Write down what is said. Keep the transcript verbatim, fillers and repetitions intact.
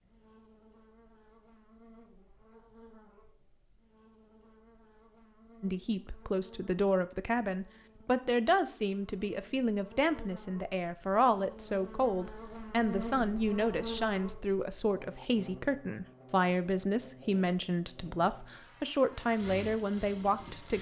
A heap close to the door of the cabin, but there does seem to be a feeling of dampness in the air for all it's so cold, and the sun, you notice, shines through a sort of hazy curtain. Fire business, he mentioned to Bluff, a short time later when they walked together